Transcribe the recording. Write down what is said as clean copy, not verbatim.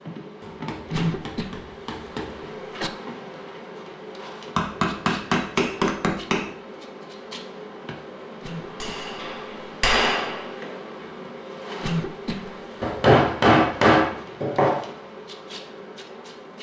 (no speech)